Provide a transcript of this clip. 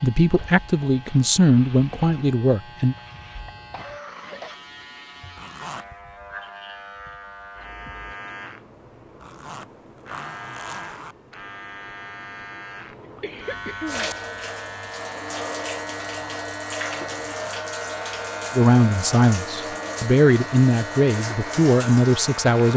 The people actively concerned went quietly to work, and around in silence, buried in that grave before another 6 hours